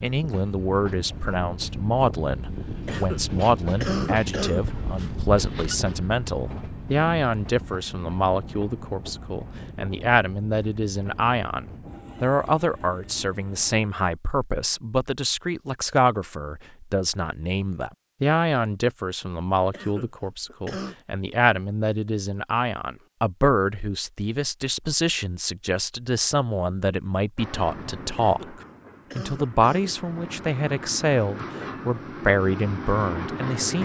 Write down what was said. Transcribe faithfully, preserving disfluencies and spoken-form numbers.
In England, the word is pronounced maudlin, whence maudlin, adjective, unpleasantly sentimental. The ion differs from the molecule, the corpuscle, and the atom in that it is an ion. There are other arts serving the same high purpose, but the discreet lexicographer does not name them. The ion differs from the molecule, the corpuscle, and the atom in that it is an ion. A bird whose thievish disposition suggested to someone that it might be taught to talk, until the bodies from which they had exhaled were buried and burned, and they seemed